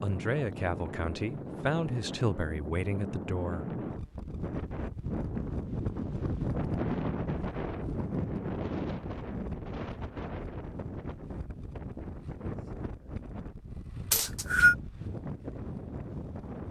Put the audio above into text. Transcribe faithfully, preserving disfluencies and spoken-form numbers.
Andrea Cavalcanti found his Tilbury waiting at the door.